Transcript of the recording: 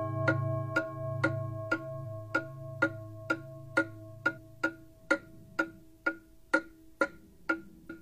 (no speech)